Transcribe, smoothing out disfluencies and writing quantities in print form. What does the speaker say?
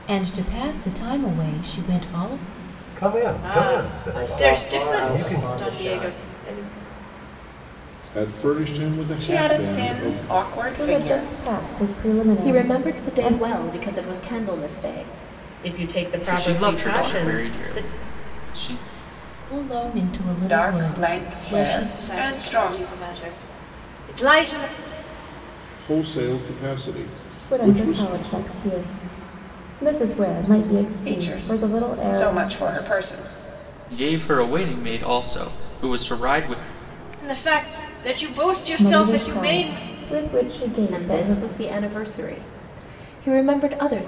And to pass the time away, she went all... Come in, said Father. There's difference, Don Diego. Had furnished him with a thin, awkward figure. He had just passed his preliminaries. He remembered the day well because it was Candlemas Day. If you take the proper precautions... She alone into a little dark, lank hair, and strong. It lies in wholesale capacity, which was college next year. Mrs. Ware might be excused for the little error. So much for her person. He gave her a waiting maid also, who was to ride with her. And the fact that you boast yourself a humane... With which she gazed. And this was the anniversary. He remembered other